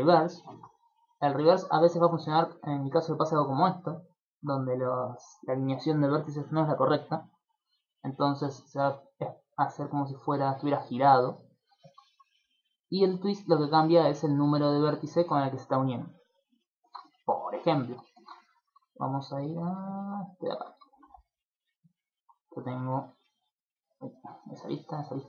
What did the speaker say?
reverse. El reverse a veces va a funcionar en el caso que pase algo como esto, donde la alineación de vértices no es la correcta. Entonces se va a hacer como si estuviera girado. Y el twist lo que cambia es el número de vértice con el que se está uniendo. Por ejemplo, vamos a ir a este de acá. Yo tengo esa lista.